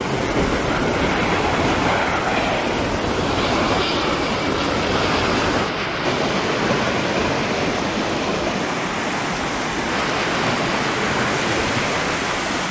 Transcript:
(no speech)